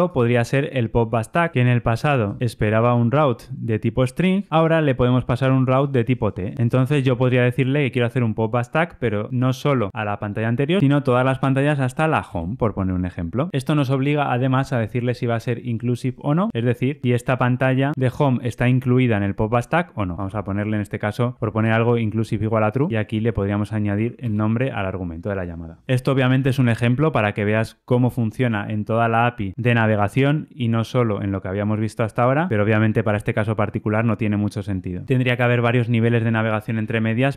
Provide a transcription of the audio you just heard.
podría ser el pop_stack, que en el pasado esperaba un route de tipo string, ahora le podemos pasar un route de tipo t. Entonces yo podría decirle que quiero hacer un pop_stack, pero no solo a la pantalla anterior, sino todas las pantallas hasta la home, por poner un ejemplo. Esto nos obliga además a decirle si va a ser inclusive o no, es decir, si esta pantalla de home está incluida en el pop_stack o no. Vamos a ponerle en este caso, por poner algo inclusive igual a true, y aquí le podríamos añadir el nombre al argumento de la llamada. Esto obviamente es un ejemplo para que veas cómo funciona en toda la API de navegación y no solo en lo que habíamos visto hasta ahora, pero obviamente para este caso particular no tiene mucho sentido. Tendría que haber varios niveles de navegación entre medias